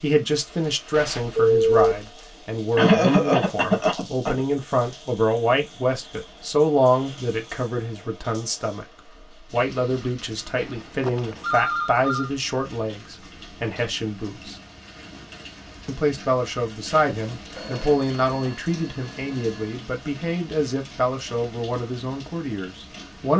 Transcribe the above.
He had just finished dressing for his ride, and wore a blue uniform, opening in front over a white waistcoat so long that it covered his rotund stomach, white leather breeches tightly fitting the fat thighs of his short legs, and Hessian boots. He placed Balashov beside him. Napoleon not only treated him amiably, but behaved as if Balashov were one of his own courtiers. One